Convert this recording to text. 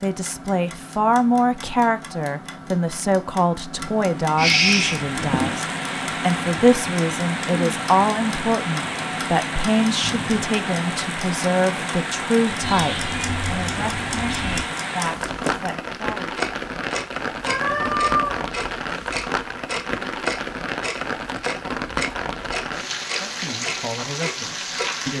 They display far more character than the so-called toy dog usually does, and for this reason it is all important that pains should be taken to preserve the true type, and a recognition of the fact that call it a reference.